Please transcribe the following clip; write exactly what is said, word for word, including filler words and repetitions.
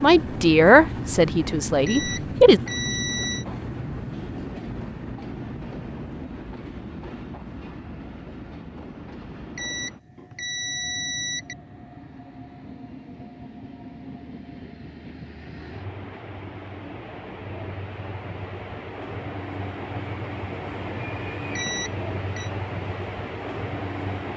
"My dear," said he to his lady, "it is